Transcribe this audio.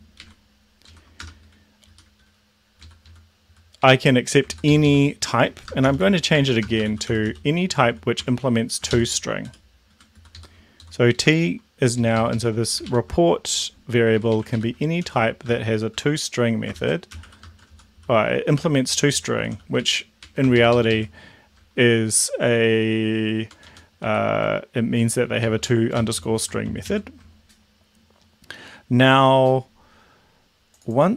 I can accept any type, and I'm going to change it again to any type which implements toString. So T is now, and so this report variable can be any type that has a toString method, it implements toString, which in reality is it means that they have a to_string method. Now, once